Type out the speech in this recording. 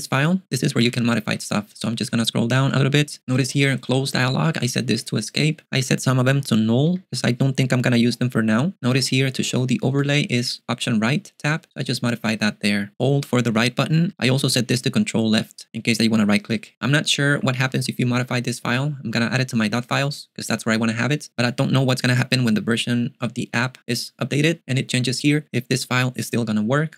file. This is where you can modify stuff. So I'm just gonna scroll down a little bit. Notice here, close dialog. I set this to escape. I set some of them to null because I don't think I'm gonna use them for now. Notice here to show the overlay is option right tab. So I just modified that there. Hold for the right button. I also set this to control left in case that you want to right click. I'm not sure what happens if you modify this file. I'm gonna add it to my .files because that's where I want to have it. But I don't know what's gonna happen when the version of the app is updated and it changes here, if this file is still gonna work